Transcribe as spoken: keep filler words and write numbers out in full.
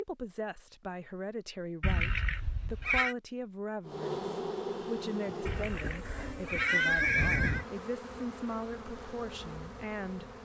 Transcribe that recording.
people possessed by hereditary right the quality of reverence, which in their descendants, if it survive at all, exists in smaller proportion, and,